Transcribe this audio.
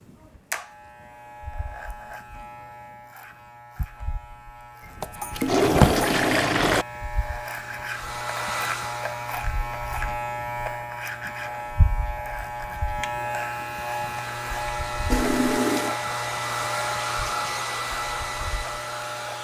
(no speech)